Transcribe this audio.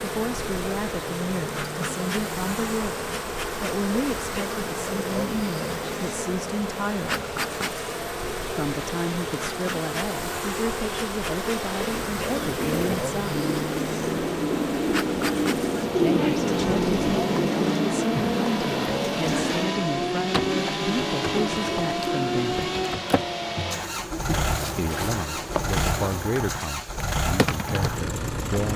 The boys grew rapidly nearer, descending from the roof. But when we expected to see an image, it ceased entirely. From the time he could scribble at all, he drew pictures of everybody and everything inside. James shoved his head down to the seat behind him, and standing in front of her, beat the horses back from them. Steve Long was a far greater contrast in comparison to Bill